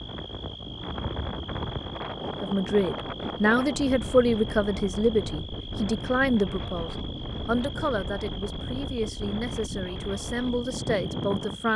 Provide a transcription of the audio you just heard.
of Madrid. Now that he had fully recovered his liberty, he declined the proposal, under colour that it was previously necessary to assemble the states both of France